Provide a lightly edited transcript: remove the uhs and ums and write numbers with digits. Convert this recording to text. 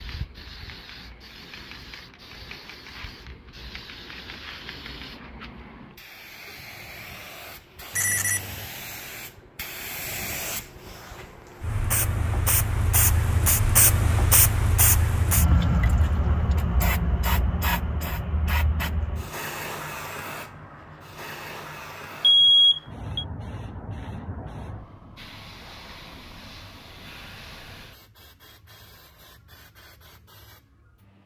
(no speech)